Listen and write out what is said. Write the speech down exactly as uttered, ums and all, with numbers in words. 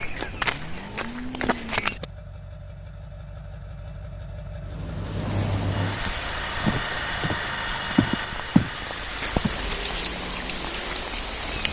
(no speech)